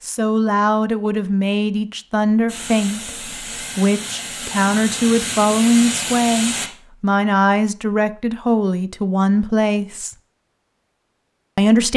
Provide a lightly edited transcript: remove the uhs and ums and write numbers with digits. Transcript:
so loud it would have made each thunder faint, which, counter to it following its way, mine eyes directed wholly to one place. I understand